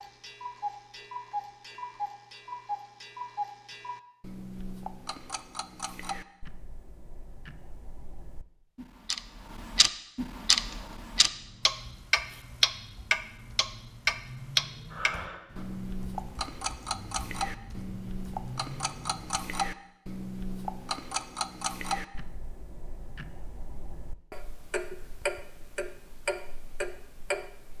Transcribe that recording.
(no speech)